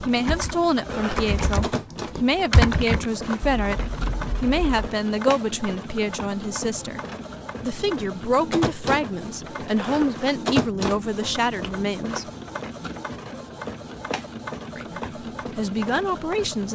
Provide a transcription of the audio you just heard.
He may have stolen it from Pietro. He may have been Pietro's confederate. He may have been the go-between of Pietro and his sister. The figure broke into fragments, and Holmes bent eagerly over the shattered remains. Has begun operations